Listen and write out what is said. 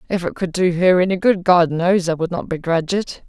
If it could do her any good, God knows I would not begrudge it.